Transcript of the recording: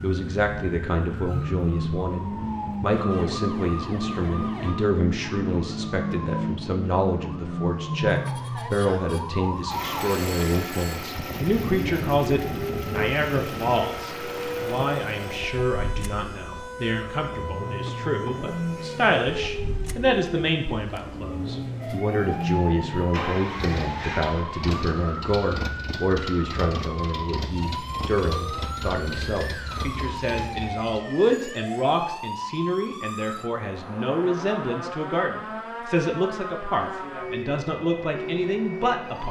It was exactly the kind of will Julius wanted. Michael was simply his instrument, and Durham shrewdly suspected that from some knowledge of the forged check, Beryl had obtained this extraordinary influence. The new creature calls it Niagara Falls. Why, I am sure I do not know. They are uncomfortable, it is true, but stylish, and that is the main point about clothes. He wondered if Julius really believed in the ballad to be Bernard Gore, or if he was trying to learn what he, Durham, thought himself. The creature says it is all woods and rocks and scenery, and therefore has no resemblance to a garden. It says it looks like a park, and does not look like anything but a park.